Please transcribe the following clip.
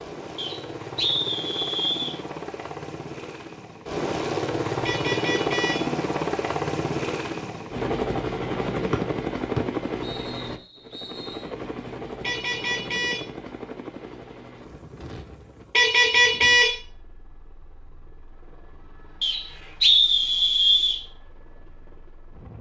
(no speech)